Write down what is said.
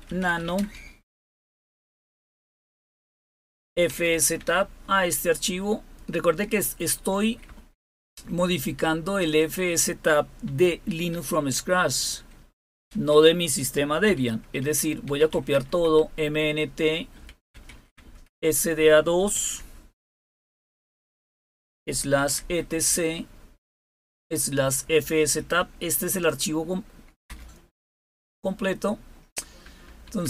nano fstab a este archivo. Recuerde que estoy modificando el fstab de Linux from scratch, no de mi sistema Debian. Es decir, voy a copiar todo, mnt sda2 /etc /fstab. Este es el archivo completo. Entonces